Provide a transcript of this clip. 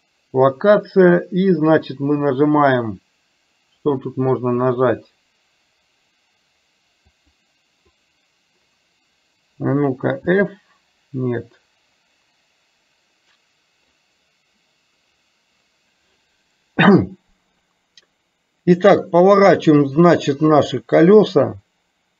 локация. И значит мы нажимаем, что тут можно нажать. Ну-ка, F. Нет. Итак, поворачиваем, значит, наши колеса